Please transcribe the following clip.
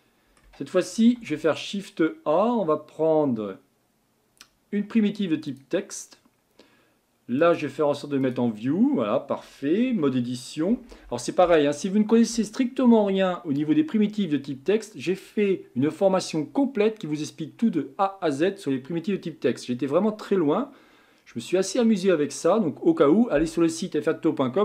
Cette fois-ci, je vais faire Shift A. On va prendre une primitive de type texte. Là, je vais faire en sorte de mettre en View. Voilà, parfait. Mode édition. Alors, c'est pareil. Hein, si vous ne connaissez strictement rien au niveau des primitives de type texte, j'ai fait une formation complète qui vous explique tout de A à Z sur les primitives de type texte. J'étais vraiment très loin. Je me suis assez amusé avec ça. Donc, au cas où, allez sur le site frtuto.com.